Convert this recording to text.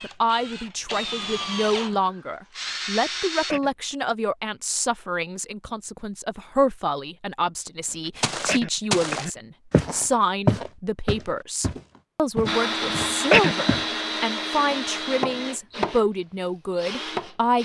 but I will be trifled with no longer. Let the recollection of your aunt's sufferings in consequence of her folly and obstinacy teach you a lesson. Sign the papers. Nails were worked with silver, and fine trimmings boded no good. I